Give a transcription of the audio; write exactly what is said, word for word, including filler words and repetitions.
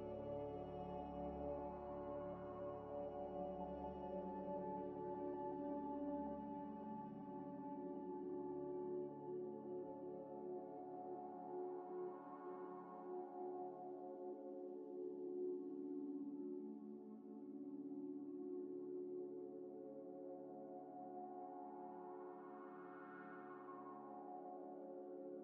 (no speech)